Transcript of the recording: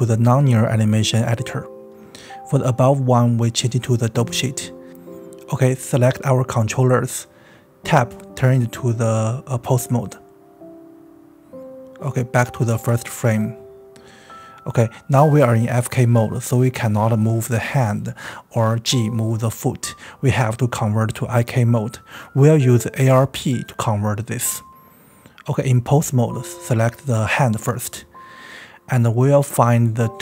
to the non-linear animation editor. For the above one, we change it to the dope sheet. Okay, select our controllers. Tap, turn it to the pose mode. Okay, back to the first frame. Okay, now we are in FK mode, so we cannot move the hand or G move the foot. We have to convert to IK mode. We'll use ARP to convert this. Okay, in pose mode, select the hand first, and we'll find the